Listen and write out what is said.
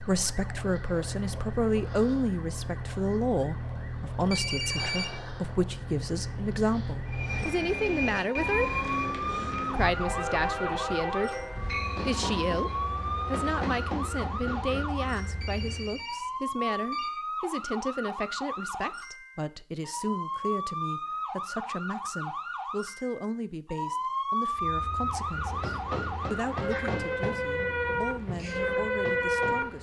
Respect for a person is probably only respect for the law, of honesty, etc., of which he gives us an example. Is anything the matter with her? Cried Mrs. Dashwood as she entered. Is she ill? Has not my consent been daily asked by his looks, his manner, his attentive and affectionate respect? But it is soon clear to me that such a maxim will still only be based on the fear of consequences. Without looking to duty, all men have already the strongest